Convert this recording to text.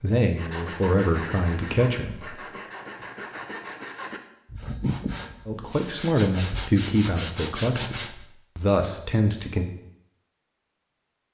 They were forever trying to catch him. Felt quite smart enough to keep out of their clutches, thus tend to